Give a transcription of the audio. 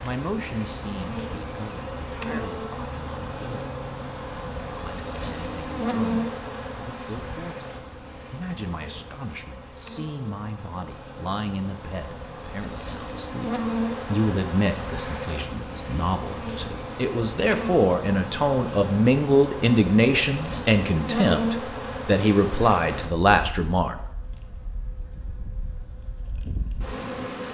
My motion seems entirely float towards it. Imagine my astonishment at seeing my body lying in the bed, apparently sound asleep. You will admit the sensation was novel to me. It was therefore in a tone of mingled indignation and contempt that he replied to the last remark.